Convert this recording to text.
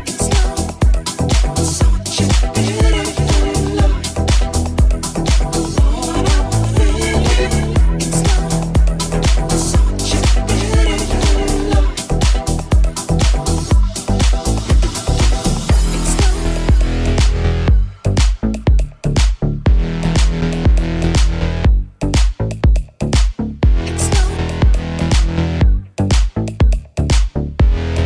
(no speech)